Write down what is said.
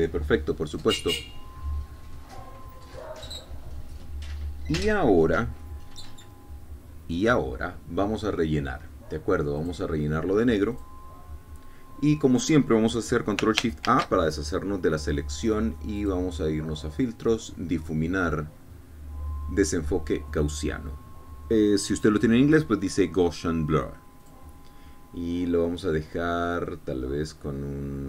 Perfecto, por supuesto. Y ahora vamos a rellenar. De acuerdo, vamos a rellenarlo de negro. Y como siempre vamos a hacer Control Shift A para deshacernos de la selección. Y vamos a irnos a filtros, difuminar, desenfoque gaussiano. Si usted lo tiene en inglés, pues dice Gaussian Blur. Y lo vamos a dejar tal vez con un